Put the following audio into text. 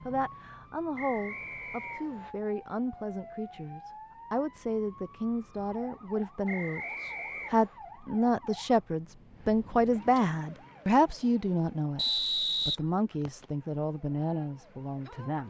so that, on the whole, of two very unpleasant creatures, I would say that the king's daughter would have been the worst, had not the shepherds been quite as bad. Perhaps you do not know it, but the monkeys think that all the bananas belong to them.